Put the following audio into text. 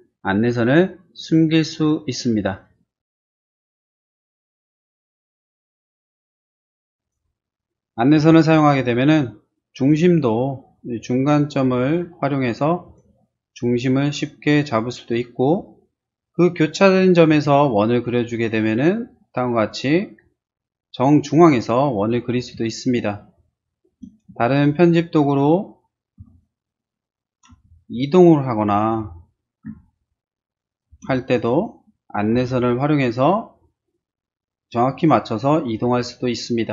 안내선을 숨길 수 있습니다. 안내선을 사용하게 되면은 중심도 중간점을 활용해서 중심을 쉽게 잡을 수도 있고, 그 교차된 점에서 원을 그려주게 되면은 다음과 같이 정중앙에서 원을 그릴 수도 있습니다. 다른 편집 도구로 이동을 하거나 할 때도 안내선을 활용해서 정확히 맞춰서 이동할 수도 있습니다.